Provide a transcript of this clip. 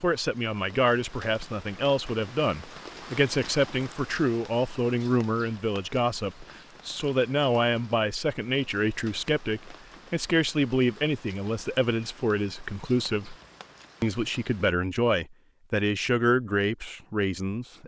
for it set me on my guard as perhaps nothing else would have done, against accepting for true all floating rumor and village gossip, so that now I am by second nature a true skeptic, and scarcely believe anything unless the evidence for it is conclusive. Things which she could better enjoy, that is, sugar, grapes, raisins,